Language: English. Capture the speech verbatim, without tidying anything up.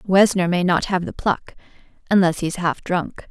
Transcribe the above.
Wesner may not have the pluck, unless he's half drunk.